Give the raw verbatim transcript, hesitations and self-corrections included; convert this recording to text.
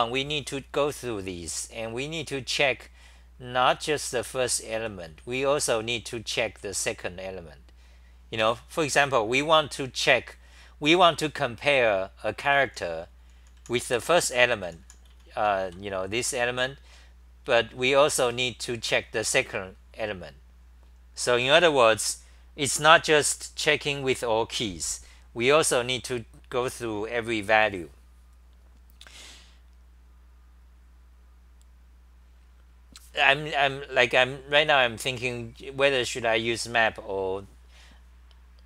we need to go through these, and we need to check not just the first element, we also need to check the second element. You know, for example, we want to check, we want to compare a character with the first element, uh, you know, this element, but we also need to check the second element. So in other words, it's not just checking with all keys, we also need to go through every value. I'm I'm like I'm right now I'm thinking whether should I use map or